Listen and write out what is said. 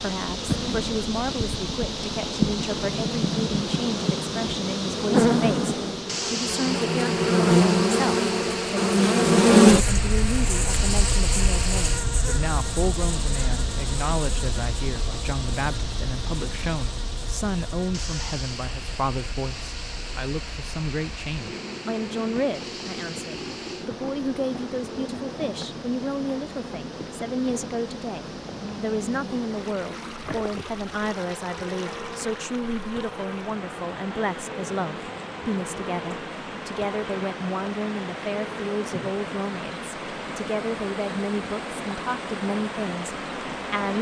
perhaps, for she was marvelously quick to catch and interpret every fleeting change of expression in his voice and face. She discerned the character of the man himself, that he was and grew moody at the mention of Neil's name. But now a full-grown man, acknowledged as I hear by John the Baptist and in public shown, son owned from heaven by his father's voice, I looked for some great change. I am John Ridd, I answered, the boy who gave you those beautiful fish when you were only a little thing, 7 years ago today. There is nothing in the world, or in heaven either, as I believe, so truly beautiful and wonderful and blessed as love. Penis together. Together they went wandering in the fair fields of old romance. Together they read many books and talked of many things. And